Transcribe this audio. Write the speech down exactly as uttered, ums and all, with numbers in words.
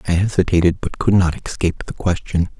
I hesitated but could not escape the question.